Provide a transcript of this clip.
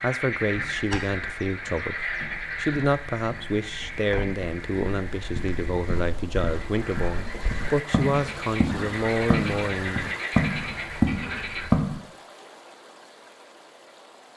As for Grace, she began to feel troubled. She did not perhaps wish there and then to unambitiously devote her life to Giles Winterbourne, but she was conscious of more and more